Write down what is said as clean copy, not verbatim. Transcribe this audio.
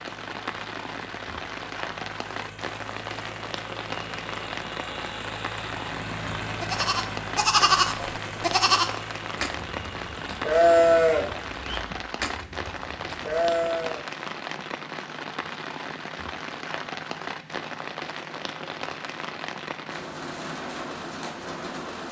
(no speech)